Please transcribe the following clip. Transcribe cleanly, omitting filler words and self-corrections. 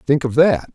Think of that.